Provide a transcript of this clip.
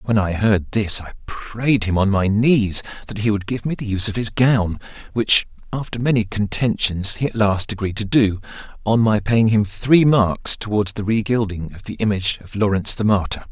When I heard this, I prayed him on my knees that he would give me the use of his gown, which, after many contentions, he at last agreed to do, on my paying him 3 marks towards the regilding of the image of Lawrence the Martyr.